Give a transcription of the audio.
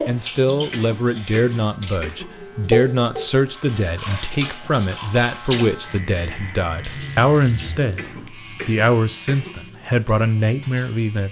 And still Leverett dared not budge, dared not search the dead and take from it that for which the dead had died. The hour instead, the hours since then, had brought a nightmare of events.